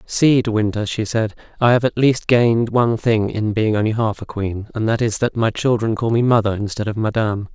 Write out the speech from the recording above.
"See, De Winter," she said, "I have at least gained one thing in being only half a queen, and that is that my children call me mother instead of madame."